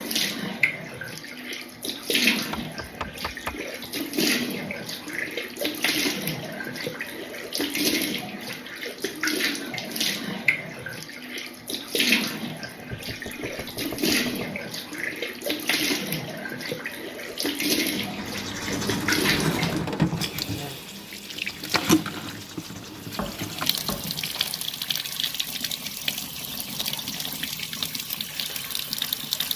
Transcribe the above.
(no speech)